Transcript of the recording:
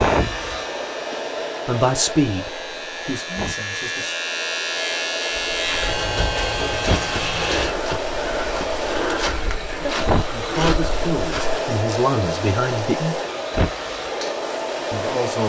And by speed, whose essence is the filled in his lungs behind the and also